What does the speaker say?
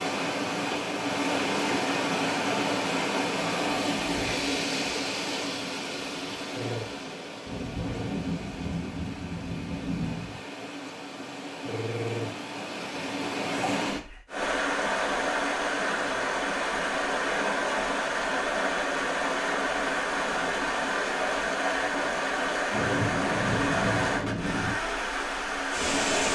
(no speech)